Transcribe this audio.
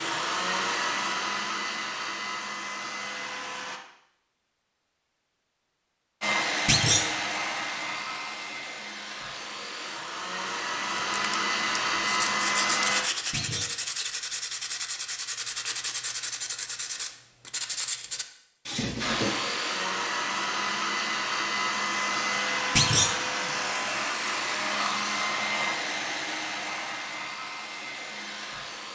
(no speech)